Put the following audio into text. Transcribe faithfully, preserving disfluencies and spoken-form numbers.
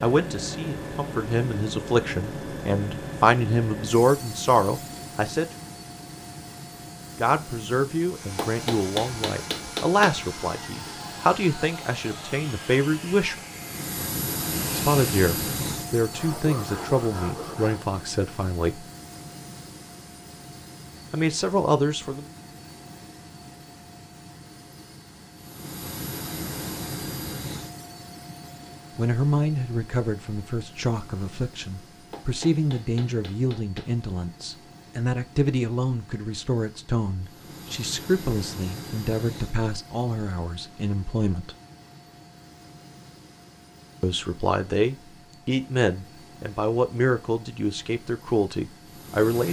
I went to see and comfort him in his affliction, and, finding him absorbed in sorrow, I said to him, God preserve you and grant you a long life. Alas, replied he, how do you think I should obtain the favor you wish for? Spotted Deer, there are two things that trouble me, Running Fox said finally. I made several others for them. When her mind had recovered from the first shock of affliction, perceiving the danger of yielding to indolence, and that activity alone could restore its tone, she scrupulously endeavored to pass all her hours in employment. Replied they, eat men, and by what miracle did you escape their cruelty? I related